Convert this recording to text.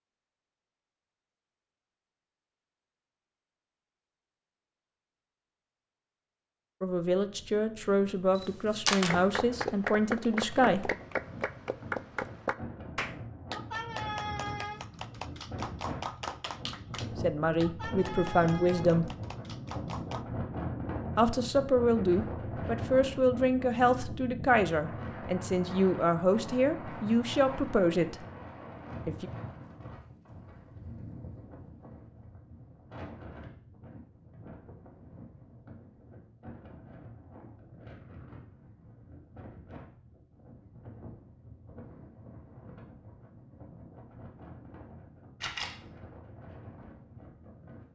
A village church rose above the clustering houses and pointed to the sky. Said Marie with profound wisdom. After supper will do, but first we'll drink a health to the Kaiser, and since you are host here, you shall propose it. If you...